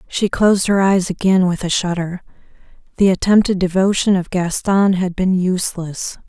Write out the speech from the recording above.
She closed her eyes again with a shudder. The attempted devotion of Gaston had been useless.